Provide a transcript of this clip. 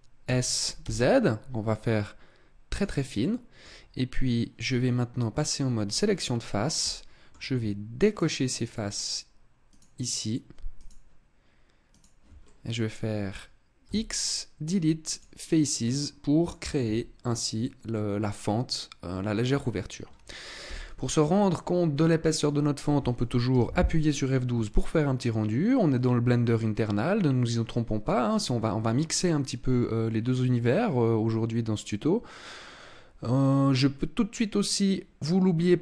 SZ, on va faire très très fine. Et puis je vais maintenant passer en mode sélection de face. Je vais décocher ces faces ici. Et je vais faire X delete faces pour créer ainsi la fente, la légère ouverture. Pour se rendre compte de l'épaisseur de notre fente, on peut toujours appuyer sur F12 pour faire un petit rendu. On est dans le Blender internal, ne nous y trompons pas. Hein, on va mixer un petit peu les deux univers aujourd'hui dans ce tuto. Je peux tout de suite aussi, vous l'oubliez